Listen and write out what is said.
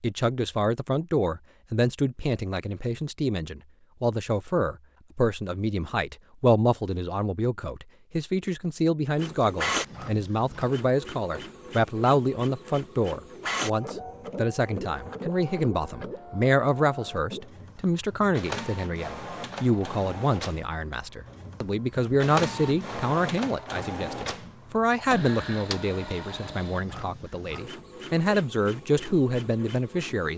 It chugged as far as the front door, and then stood panting like an impatient steam engine, while the chauffeur, a person of medium height, well muffled in his automobile coat, his features concealed behind his goggles, and his mouth covered by his collar, rapped loudly on the front door, once, then a second time. Henry Higginbotham, Mayor of Raffleshurst. "To Mr. Carnegie," said Henrietta. "You will call at once on the ironmaster." "Because we are not a city, town, or hamlet," I suggested, for I had been looking over the daily paper since my morning's talk with the lady, and had observed just who had been the beneficiaries